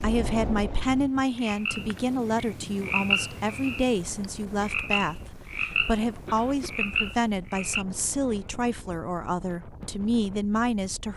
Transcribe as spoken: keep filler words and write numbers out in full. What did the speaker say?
I have had my pen in my hand to begin a letter to you almost every day since you left Bath, but have always been prevented by some silly trifler or other. To me, than mine is to